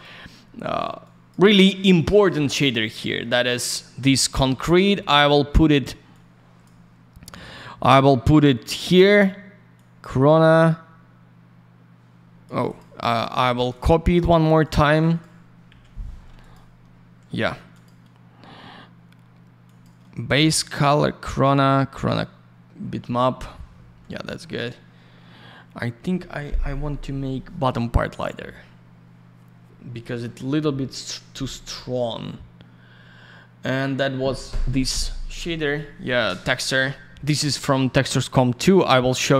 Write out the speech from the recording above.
really important shader here. That is this concrete. I will put it here. Corona. Oh, I will copy it one more time. Yeah. Base color, Corona bitmap. Yeah, that's good. I think I want to make bottom part lighter because it's a little bit too strong. And that was this shader, yeah, texture. This is from Textures.com 2. I will show